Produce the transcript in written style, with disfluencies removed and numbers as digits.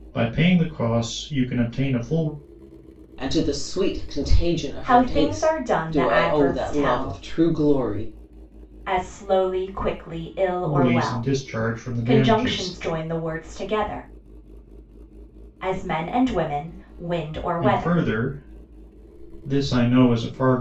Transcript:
By paying the costs, you can obtain a full... And to the sweet contagion of how things are done, do I owe that love of true glory. As slowly, quickly, ill or well. Discharge from the conjunctions join the words together. As men and women, wind or weather. And further, this I know is a far